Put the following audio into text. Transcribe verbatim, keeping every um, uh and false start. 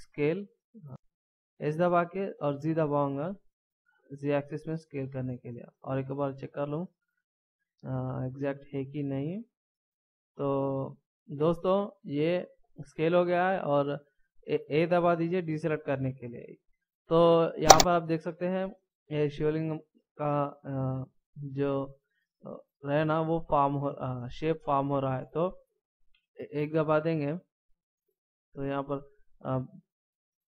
Scale S दबा के और जी दबाऊंगा जी एक्सिस में स्केल करने के लिए, और एक बार चेक कर लूँ एग्जैक्ट है कि नहीं। तो दोस्तों ये स्केल हो गया है, और ए, ए दबा दीजिए डी सेलेक्ट करने के लिए। तो यहाँ पर आप देख सकते हैं ये शिवलिंग का जो है ना वो फॉर्म हो शेप फॉर्म हो रहा है। तो एक दबा देंगे तो यहाँ पर